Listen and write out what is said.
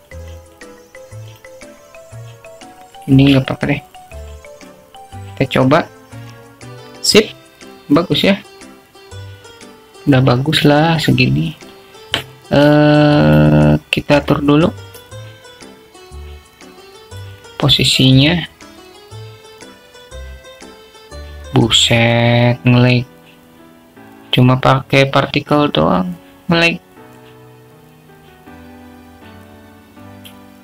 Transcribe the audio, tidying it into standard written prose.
Ini nggak apa-apa deh, kita coba. Sip, bagus ya, udah bagus lah segini. Kita atur dulu posisinya. Buset, nge-lag, cuma pakai partikel doang nge-lag.